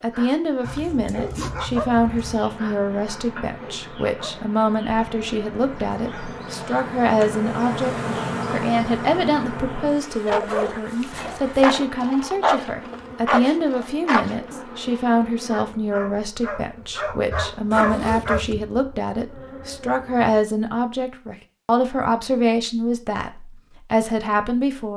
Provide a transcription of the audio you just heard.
At the end of a few minutes, she found herself near a rustic bench, which, a moment after she had looked at it, struck her as an object her aunt had evidently proposed to Redwood Horton that they should come in search of her. At the end of a few minutes, she found herself near a rustic bench, which, a moment after she had looked at it, struck her as an object all of her observation was that, as had happened before,